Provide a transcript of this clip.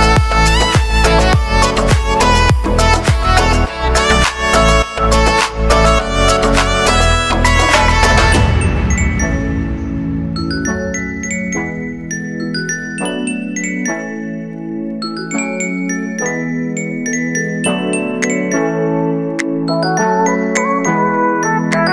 (no speech)